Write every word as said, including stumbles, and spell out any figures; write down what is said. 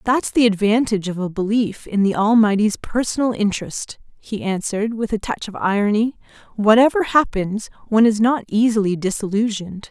That's the advantage of a belief in the Almighty's personal interest, he answered with a touch of irony. Whatever happens, one is not easily disillusioned.